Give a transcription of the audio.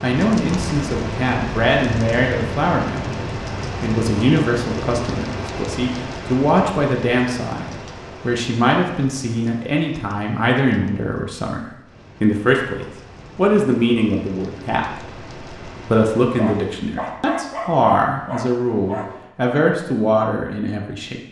I know an instance of a cat bred and married at a flower mill. It was a universal custom of Pussy to watch by the dam side, where she might have been seen at any time, either in winter or summer. In the first place, what is the meaning of the word cat? Let us look in the dictionary. Cats are, as a rule, averse to water in every shape.